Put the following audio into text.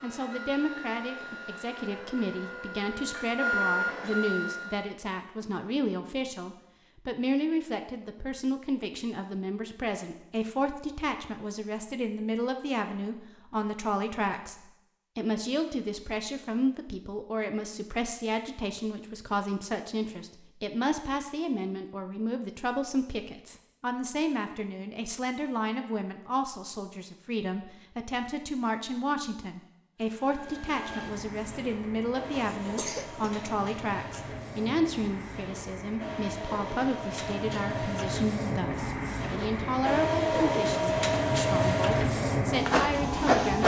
And so the Democratic Executive Committee began to spread abroad the news that its act was not really official, but merely reflected the personal conviction of the members present. A 4th detachment was arrested in the middle of the avenue on the trolley tracks. It must yield to this pressure from the people, or it must suppress the agitation which was causing such interest. It must pass the amendment or remove the troublesome pickets. On the same afternoon, a slender line of women, also soldiers of freedom, attempted to march in Washington. A 4th detachment was arrested in the middle of the avenue on the trolley tracks. In answering criticism, Miss Paul publicly stated our position thus: the intolerable conditions, Strongbow sent fiery telegrams